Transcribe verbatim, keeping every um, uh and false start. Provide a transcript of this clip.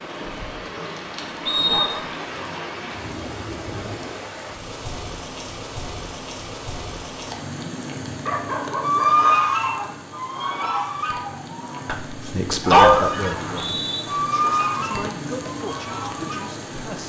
Explain that word. It's my good fortune to produce a person